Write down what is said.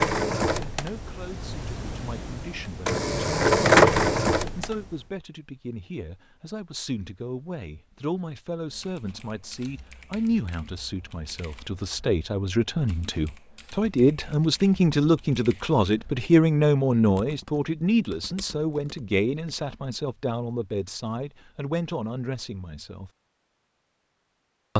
No clothes suitable to my condition were left in the house, and so it was better to begin here, as I was soon to go away, that all my fellow servants might see I knew how to suit myself to the state I was returning to. So I did, and was thinking to look into the closet, but hearing no more noise, thought it needless, and so went again and sat myself down on the bedside, and went on undressing myself.